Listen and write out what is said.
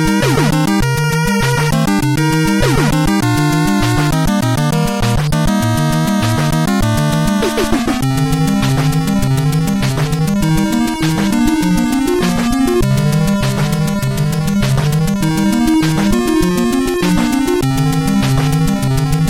(no speech)